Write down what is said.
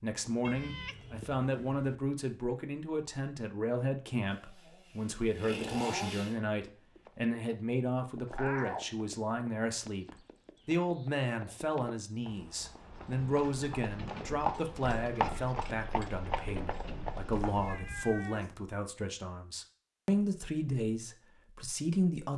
Next morning, I found that one of the brutes had broken into a tent at Railhead Camp, whence we had heard the commotion during the night, and had made off with the poor wretch who was lying there asleep. The old man fell on his knees, then rose again, dropped the flag, and fell backward on the pavement, like a log at full length with outstretched arms. During the 3 days preceding the